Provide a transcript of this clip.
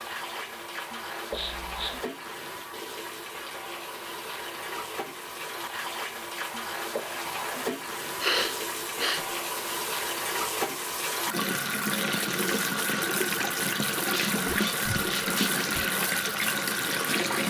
(no speech)